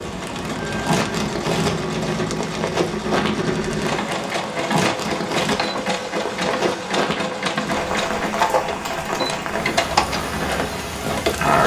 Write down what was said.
(no speech)